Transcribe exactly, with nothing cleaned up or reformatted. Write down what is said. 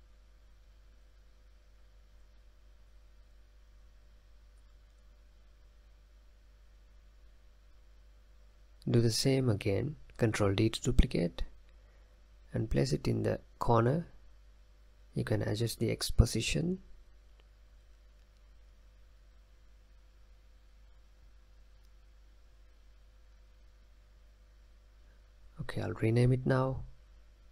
Do the same again, Control D to duplicate and place it in the corner. You can adjust the X position. Okay, I'll rename it now.